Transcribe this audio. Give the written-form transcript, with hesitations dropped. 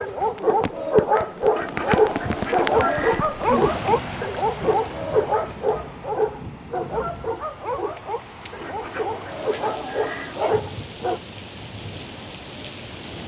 (no speech)